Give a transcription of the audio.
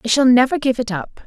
She'll never give it up.